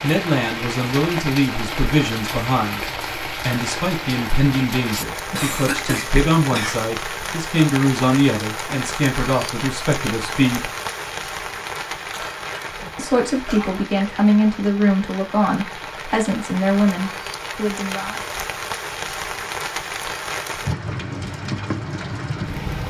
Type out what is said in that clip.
Ned Land was unwilling to leave his provisions behind, and despite the impending danger, he clutched his pig on one side, his kangaroos on the other, and scampered off with respectable speed. Sorts of people began coming into the room to look on, peasants and their women, who had been robbed.